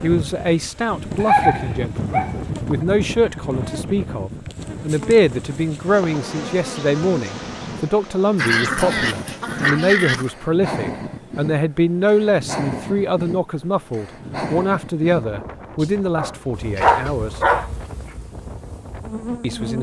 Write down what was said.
He was a stout, bluff-looking gentleman, with no shirt collar to speak of, and a beard that had been growing since yesterday morning, for Dr. Lumbey was popular, and the neighbourhood was prolific, and there had been no less than 3 other knockers muffled, one after the other, within the last 48 hours. This was in